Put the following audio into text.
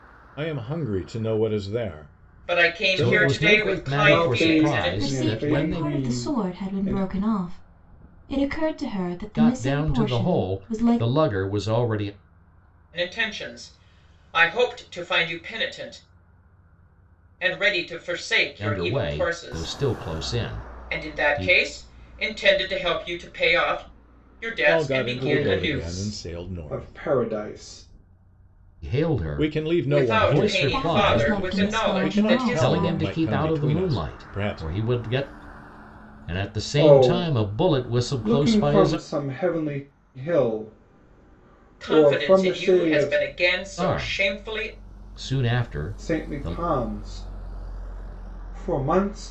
I am hungry to know what is there. But I came here today with kind things. Part of the sword had been broken off. It occurred to her that the missing portion was like... The lugger was already... Intentions. I hoped to find you penitent and ready to forsake your evil courses. Though still close in. And in that case, intended to help you to pay off your debts and begin anew. And sailed north. Of paradise. He hailed her. We can leave no one. Voice replied, with the knowledge that his telling him to keep out of the moonlight, perhaps, or he would get. And at the same time, a bullet whistled close by his. From some heavenly hill. Confidence in you has been again so shamefully. Soon after, saintly palms. For months